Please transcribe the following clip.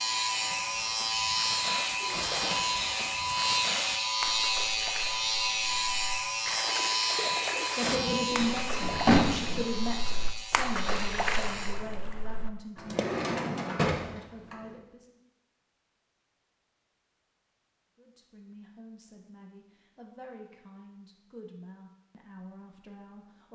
But it would have been better if she could have met somebody who was going away without wanting to know about her private business. Good to bring me home, said Maggie, a very kind, good man, hour after hour.